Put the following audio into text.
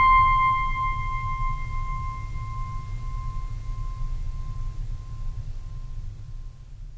(no speech)